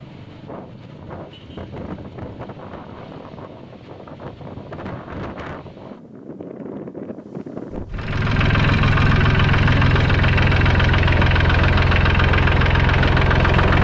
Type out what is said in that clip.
(no speech)